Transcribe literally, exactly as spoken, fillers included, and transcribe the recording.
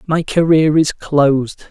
My career is closed.